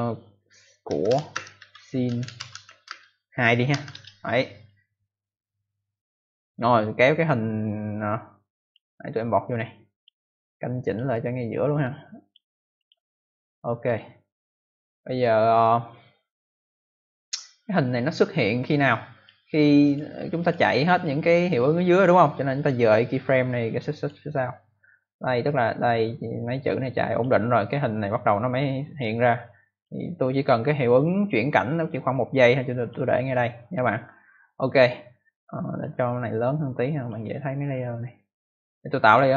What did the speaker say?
của sin 2 đi ha. Đấy. Rồi kéo cái hình đấy, tụi em bọt vô này, canh chỉnh lại cho ngay giữa luôn ha. Ok, bây giờ cái hình này nó xuất hiện khi nào? Khi chúng ta chạy hết những cái hiệu ứng ở dưới, đúng không? Cho nên chúng ta dời keyframe này cái sao đây, tức là đây mấy chữ này chạy ổn định rồi, cái hình này bắt đầu nó mới hiện ra. Thì tôi chỉ cần cái hiệu ứng chuyển cảnh nó chỉ khoảng 1 giây thôi, cho nên tôi để ngay đây nha các bạn. Ok, để cho cái này lớn hơn tí ha, bạn dễ thấy mấy layer này. Để tôi tạo layer